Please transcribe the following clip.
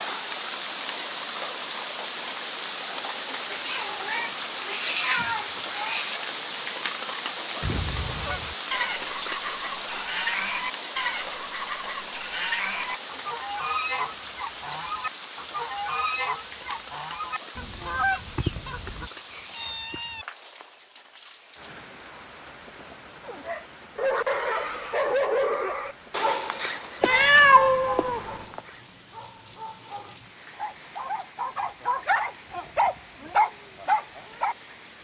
(no speech)